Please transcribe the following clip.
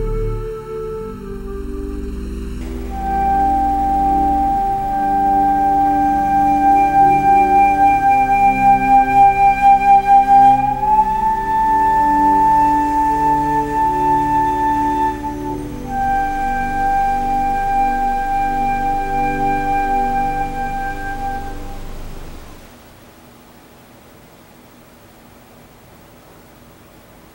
(no speech)